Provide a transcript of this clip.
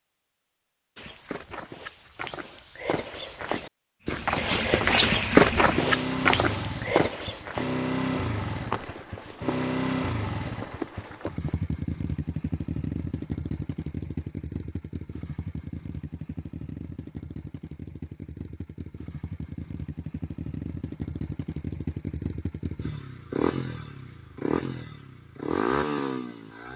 (no speech)